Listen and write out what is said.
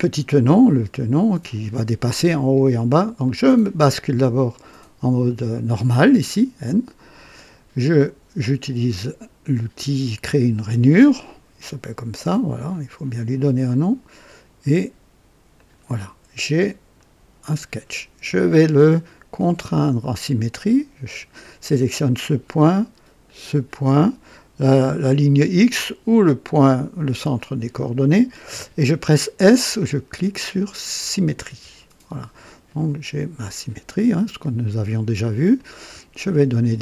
petit tenon, le tenon qui va dépasser en haut et en bas. Donc je bascule d'abord en mode normal ici, N. J'utilise l'outil créer une rainure, il s'appelle comme ça, voilà, il faut bien lui donner un nom. Et voilà, j'ai un sketch. Je vais le contraindre en symétrie, je sélectionne ce point, la ligne X ou le point, le centre des coordonnées, et je presse S, je clique sur symétrie. Voilà, donc j'ai ma symétrie, hein, ce que nous avions déjà vu. Je vais donner